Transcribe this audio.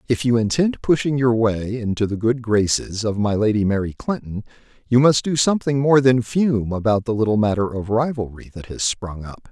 If you intend pushing your way into the good graces of my Lady Mary Clinton, you must do something more than fume about the little matter of rivalry that has sprung up.